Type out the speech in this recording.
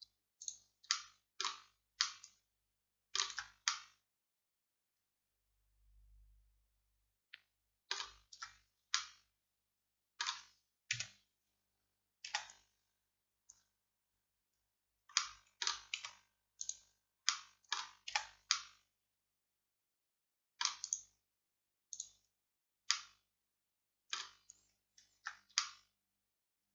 (no speech)